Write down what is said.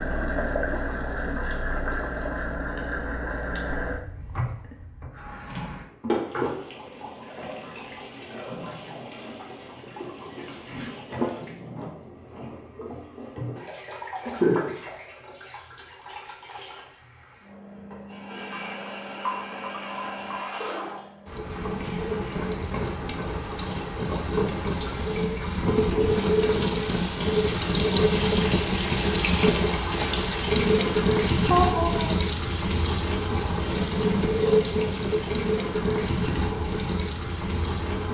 (no speech)